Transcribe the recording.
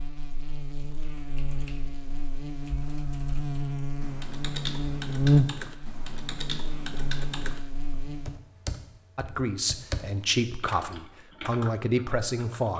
Hot grease and cheap coffee hung like a depressing fog